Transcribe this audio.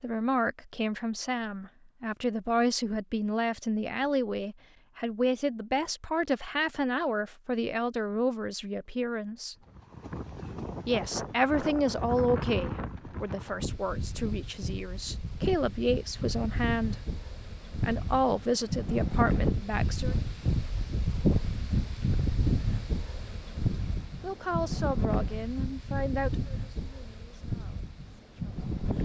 The remark came from Sam, after the boys who had been left in the alleyway had waited the best part of half an hour for the elder Rover's reappearance. "Yes, everything is all okay," were the first words to reach his ears. Caleb Yates was on hand, and all visited the apartment Baxter. "We'll call Sobrog in and find out where this room is now," said Charlie.